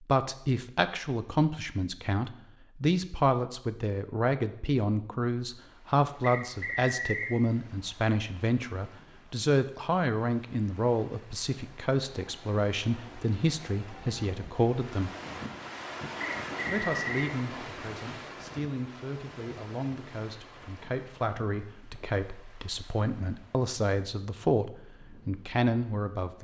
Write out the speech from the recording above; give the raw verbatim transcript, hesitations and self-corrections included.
But if actual accomplishments count, these pilots with their ragged peon crews, half-bloods of Aztec woman and Spanish adventurer, deserve higher rank in the role of Pacific coast exploration than history has yet accorded them. Let us, leaving the present, stealing furtively along the coast from Cape Flattery to Cape Disappointment, palisades of the fort and cannon were above the